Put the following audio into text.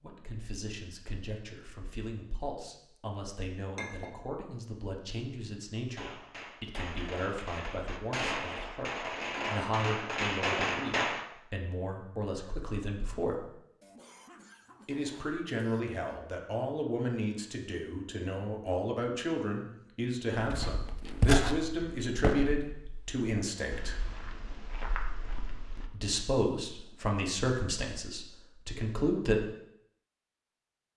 What can physicians conjecture from feeling the pulse, unless they know that according as the blood changes its nature, it can be rarefied by the warmth of the heart in a higher or lower degree, and more or less quickly than before? It is pretty generally held that all a woman needs to do to know all about children is to have some. This wisdom is attributed to instinct. Disposed, from these circumstances, to conclude that